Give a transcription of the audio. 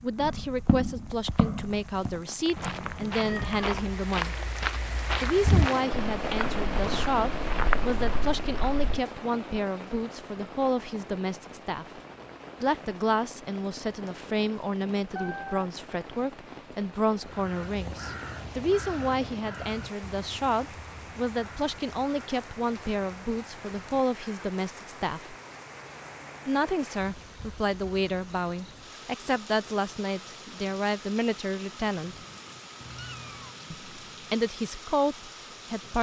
With that, he requested Plushkin to make out the receipt and then handed him the money. The reason why he had entered the shop was that Plushkin only kept one pair of boots for the whole of his domestic staff. It lacked the glass and was set in a frame ornamented with bronze fretwork and bronze corner rings. The reason why he had entered the shop was that Plushkin only kept one pair of boots for the whole of his domestic staff. "Nothing, sir," replied the waiter, bowing, "except that last night there arrived a military lieutenant, and that his coat had